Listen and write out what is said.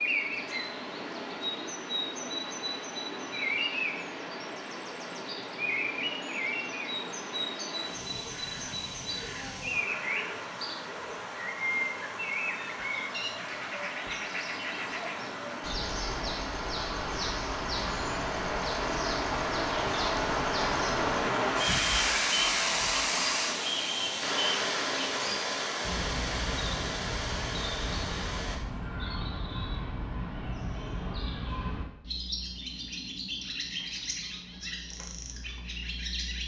(no speech)